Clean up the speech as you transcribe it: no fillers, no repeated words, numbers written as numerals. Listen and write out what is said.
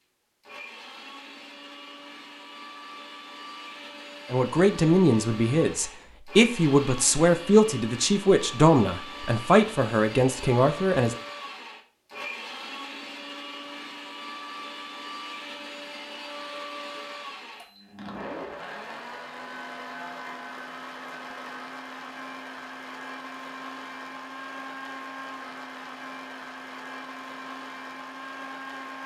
And what great dominions would be his, if he would but swear fealty to the chief witch, Domna, and fight for her against King Arthur and his...